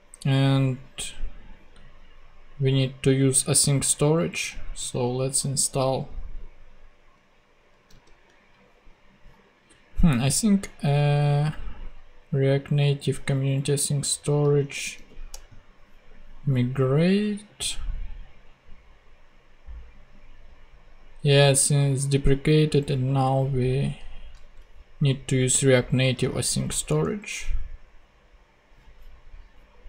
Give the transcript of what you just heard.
and we need to use async storage, so let's install. I think React Native Community Async Storage migrate. Yeah, since it's deprecated, and now we need to use React Native Async Storage.